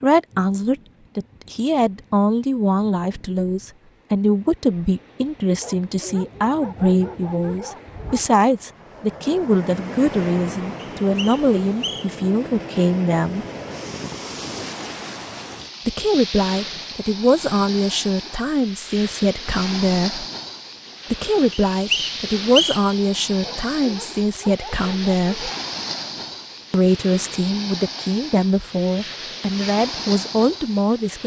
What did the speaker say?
Red answered that he had only one life to lose, and it would be interesting to see how brave he was. Besides, the king would have good reason to anomaly him if he overcame them. The king replied that it was only a short time since he had come there. The king replied that it was only a short time since he had come there. Greater esteem with the king than before, and Red was all the more disconcerted